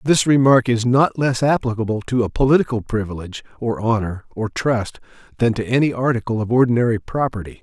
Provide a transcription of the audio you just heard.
This remark is not less applicable to a political privilege or honor or trust than to any article of ordinary property.